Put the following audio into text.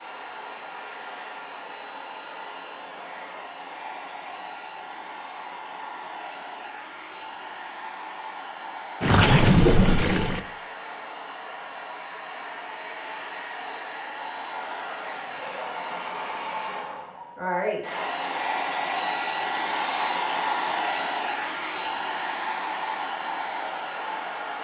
All right.